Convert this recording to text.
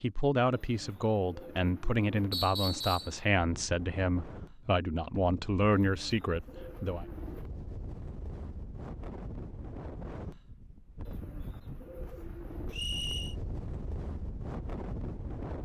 He pulled out a piece of gold, and putting it into Baba Mustapha's hand, said to him, "I do not want to learn your secret, though I..."